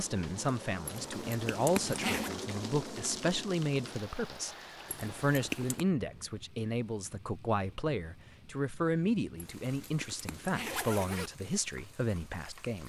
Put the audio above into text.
custom in some families to enter all such records in a book especially made for the purpose, and furnished with an index which enables the Kokwai player to refer immediately to any interesting fact belonging to the history of any past game.